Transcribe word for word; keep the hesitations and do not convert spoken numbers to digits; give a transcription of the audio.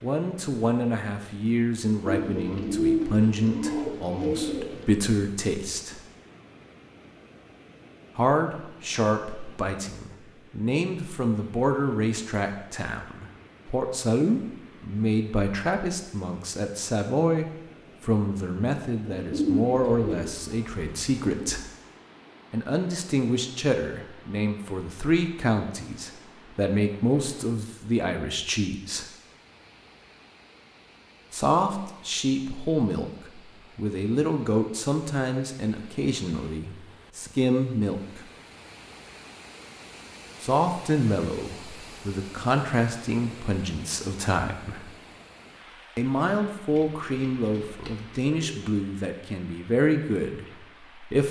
One to one and a half years in ripening to a pungent, almost bitter taste. Hard, sharp, biting. Named from the border racetrack town, Port Salut, made by Trappist monks at Savoy from their method that is more or less a trade secret. An undistinguished cheddar named for the three counties that make most of the Irish cheese. Soft sheep whole milk with a little goat sometimes and occasionally skim milk. Soft and mellow with a contrasting pungence of thyme. A mild full cream loaf of Danish blue that can be very good